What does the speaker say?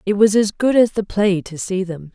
It was as good as the play to see them.